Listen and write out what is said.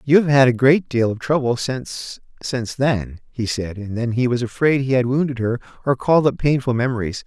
"You've had a great deal of trouble since then," he said, and then he was afraid he had wounded her or called up painful memories.